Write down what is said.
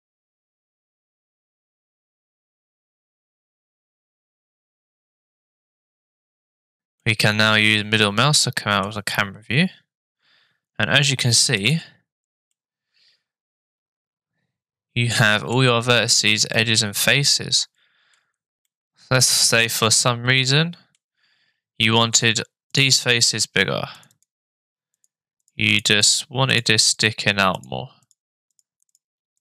We can now use middle mouse to come out of the camera view. And as you can see, you have all your vertices, edges and faces. Let's say for some reason you wanted these faces bigger. You just wanted this sticking out more.